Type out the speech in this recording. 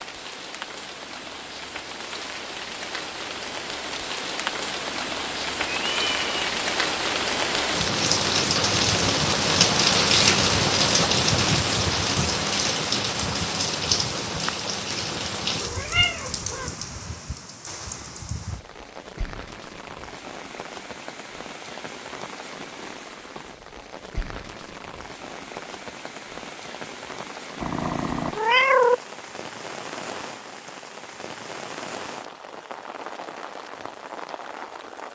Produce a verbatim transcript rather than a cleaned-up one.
(no speech)